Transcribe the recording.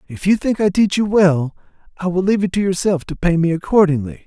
If you think I teach you well, I will leave it to yourself to pay me accordingly.